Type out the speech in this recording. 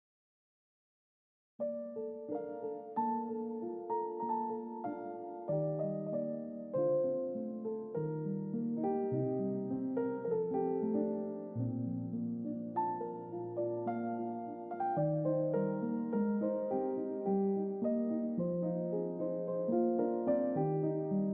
(no speech)